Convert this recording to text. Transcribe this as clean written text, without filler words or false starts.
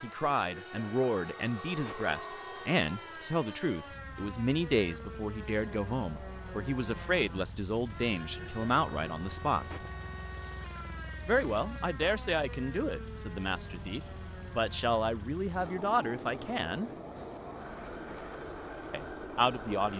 He cried and roared and beat his breast, and, to tell the truth, it was many days before he dared go home, for he was afraid lest his old dame should kill him outright on the spot. "Very well, I dare say I can do it", said the Master Thief, "but shall I really have your daughter if I can?" Out of the audience